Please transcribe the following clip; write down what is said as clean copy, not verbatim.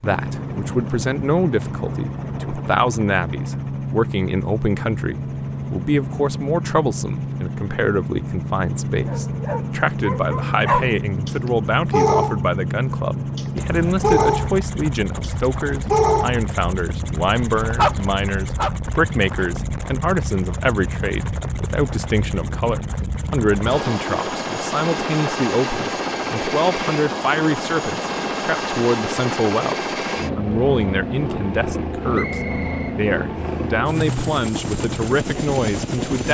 That which would present no difficulty to 1,000 navvies working in open country will be of course more troublesome in a comparatively confined space. Attracted by the high pay and considerable bounties offered by the gun club, he had enlisted a choice legion of stokers, iron founders, lime burners, miners, brickmakers, and artisans of every trade, without distinction of color. 100 melting troughs were simultaneously opened, and 1,200 fiery serpents crept toward the central well, unrolling their incandescent curves. There, down they plunged with a terrific noise into a